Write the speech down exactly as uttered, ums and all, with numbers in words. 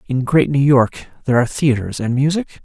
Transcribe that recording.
In Great New York, there are theaters and music,